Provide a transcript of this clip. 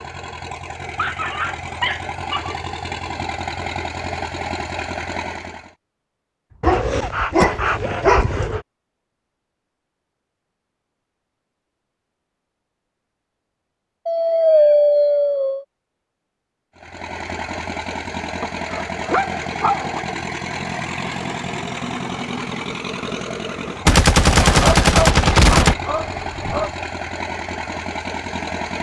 (no speech)